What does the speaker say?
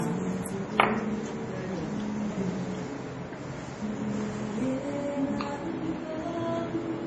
(no speech)